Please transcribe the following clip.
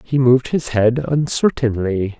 He moved his head uncertainly.